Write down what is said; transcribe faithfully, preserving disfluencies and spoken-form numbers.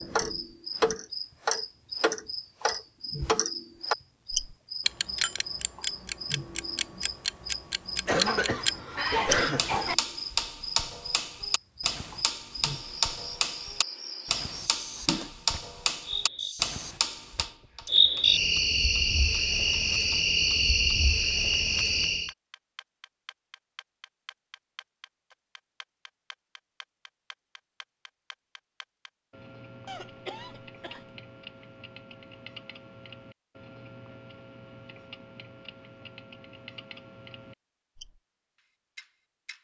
(no speech)